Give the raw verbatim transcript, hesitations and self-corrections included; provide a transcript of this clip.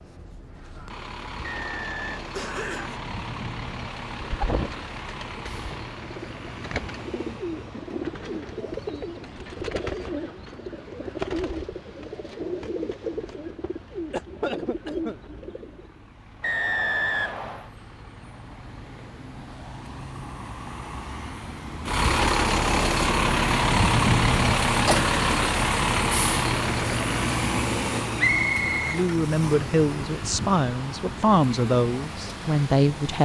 Remembered hills with spires, what farms are those? When they would have